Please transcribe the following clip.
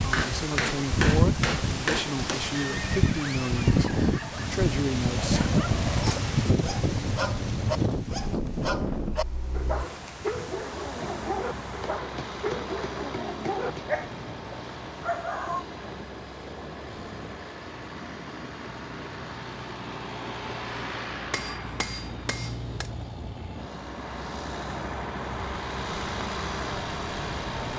December 24th, additional issue of 50 million Treasury notes.